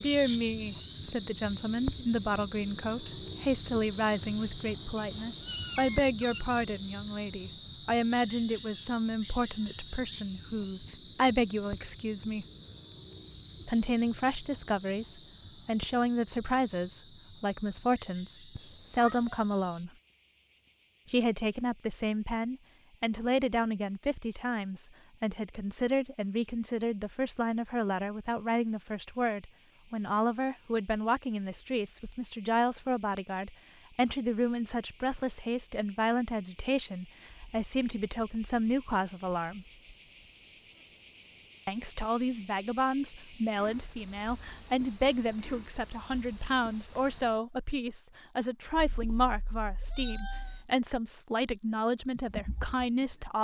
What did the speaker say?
"Dear me," said the gentleman in the bottle green coat, hastily rising with great politeness, "I beg your pardon, young lady. I imagined it was some important person who—I beg you will excuse me." Containing fresh discoveries, and showing that surprises, like misfortunes, seldom come alone. He had taken up the same pen and laid it down again 50 times, and had considered and reconsidered the first line of her letter without writing the first word, when Oliver, who had been walking in the streets with Mr. Giles for a bodyguard, entered the room in such breathless haste and violent agitation as seemed to betoken some new cause of alarm. "Thanks to all these vagabonds, male and female, and beg them to accept £100 or so apiece as a trifling mark of our esteem, and some slight acknowledgment of their kindness to